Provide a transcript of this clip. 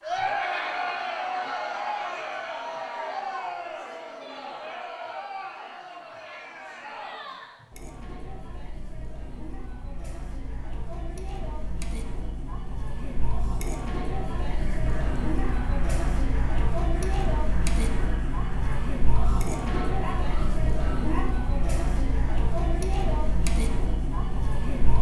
(no speech)